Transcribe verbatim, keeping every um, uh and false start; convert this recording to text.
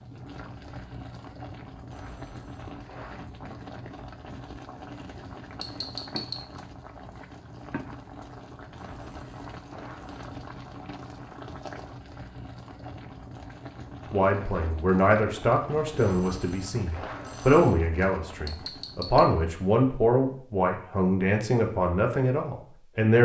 Wide plain, where neither stock nor stone was to be seen, but only a gallows tree, upon which one poor wight hung dancing upon nothing at all, and there